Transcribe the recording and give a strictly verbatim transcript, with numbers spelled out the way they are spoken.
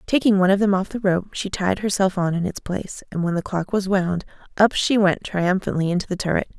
Taking one of them off the rope, she tied herself on in its place, and when the clock was wound, up she went triumphantly into the turret.